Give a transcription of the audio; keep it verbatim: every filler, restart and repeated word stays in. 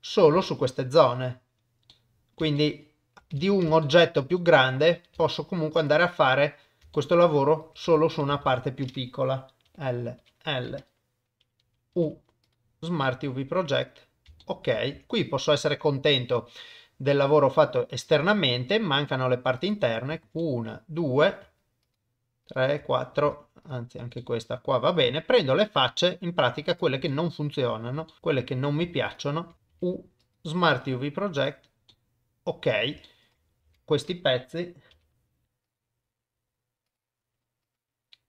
solo su queste zone. Quindi di un oggetto più grande posso comunque andare a fare questo lavoro solo su una parte più piccola. L, L, U, Smart U V Project. Ok, qui posso essere contento del lavoro fatto esternamente, mancano le parti interne. Una, due, tre, quattro, anzi anche questa qua va bene. Prendo le facce, in pratica quelle che non funzionano, quelle che non mi piacciono. U, Smart U V Project. Ok, questi pezzi